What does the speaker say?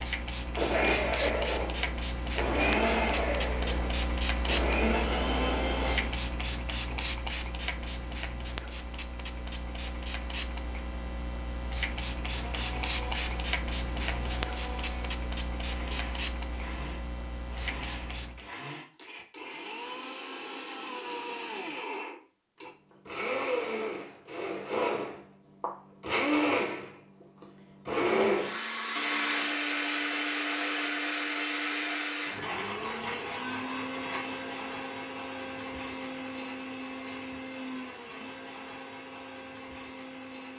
(no speech)